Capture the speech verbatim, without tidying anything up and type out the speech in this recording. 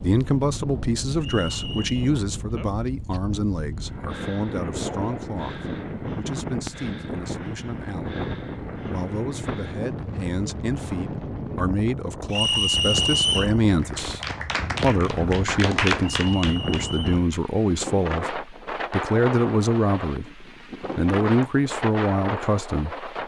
The incombustible pieces of dress, which he uses for the body, arms, and legs, are formed out of strong cloth, which has been steeped in a solution of alum, while those for the head, hands, and feet are made of cloth of asbestos or amianthus. Mother, although she had taken some money, which the Dunes were always full of, declared that it was a robbery, and though it increased for a while the custom,